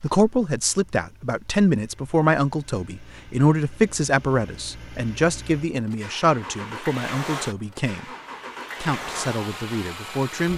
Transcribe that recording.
The corporal had slipped out about 10 minutes before my Uncle Toby in order to fix his apparatus and just give the enemy a shot or two before my Uncle Toby came. Count to settle with the reader before Trim